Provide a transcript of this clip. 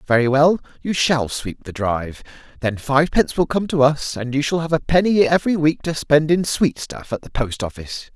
Very well, you shall sweep the drive. Then 5 pence will come to us, and you shall have a penny every week to spend in sweet stuff at the post office.